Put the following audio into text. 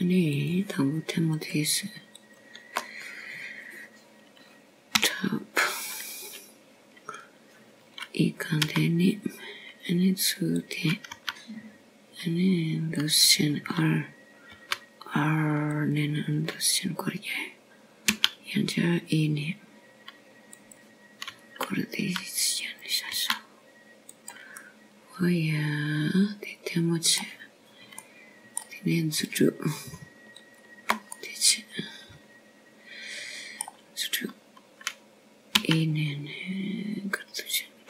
need 잘못했어요. 이 컨테이너 안에 수대 안에 understand R는 understand 거리게 현재 이네 거리되지 않으셔서 뭐야 대체 뭐지 대는 수주 대체 수주 이네는 그렇지